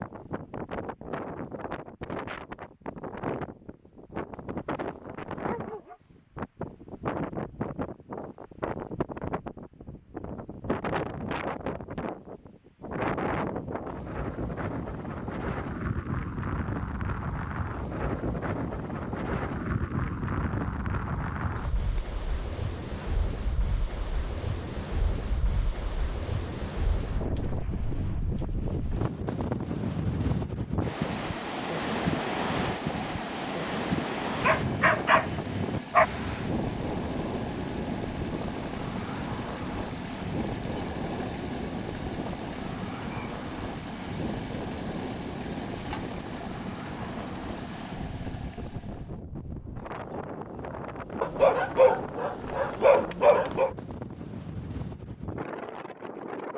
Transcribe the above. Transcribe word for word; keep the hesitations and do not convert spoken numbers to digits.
(no speech)